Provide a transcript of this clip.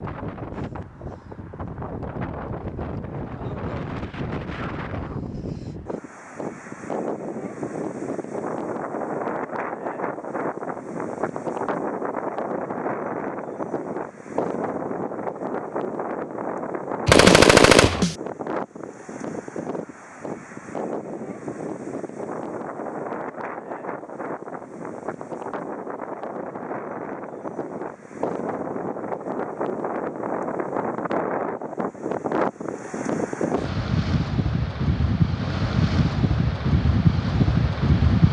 (no speech)